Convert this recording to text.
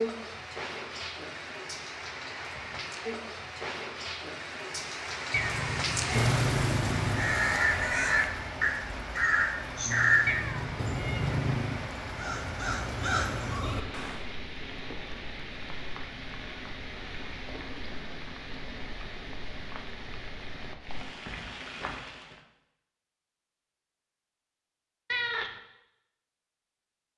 (no speech)